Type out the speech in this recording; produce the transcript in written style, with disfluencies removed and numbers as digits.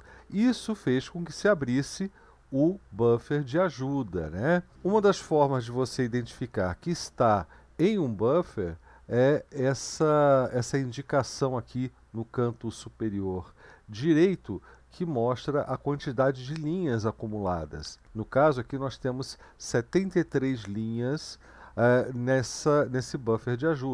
Isso fez com que se abrisse o buffer de ajuda, né? Uma das formas de você identificar que está em um buffer é essa indicação aqui no canto superior direito, que mostra a quantidade de linhas acumuladas. No caso aqui nós temos 73 linhas nesse buffer de ajuda.